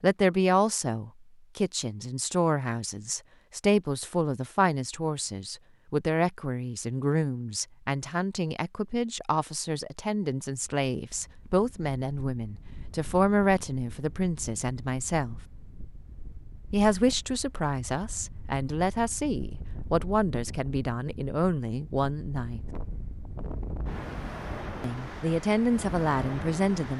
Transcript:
Let there be also kitchens and storehouses, stables full of the finest horses, with their equerries and grooms, and hunting equipage, officers, attendants, and slaves, both men and women, to form a retinue for the princess and myself. He has wished to surprise us, and let us see what wonders can be done in only one night. The attendants of Aladdin presented them